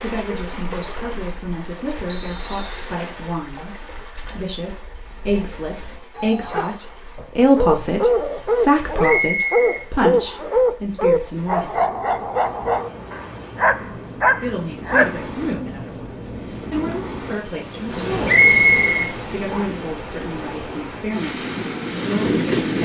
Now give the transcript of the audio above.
The beverages composed partly of fermented liquors are hot spiced wines, bishop, egg flip, egg hot, ale posset, sack posset, punch, and spirits and water. It'll need quite a bit of room, in other words, and we're looking for a place to restore it. The government holds certain rights in experimenting. The Northern Fisheries